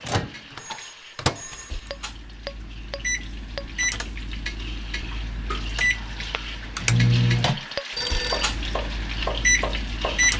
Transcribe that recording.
(no speech)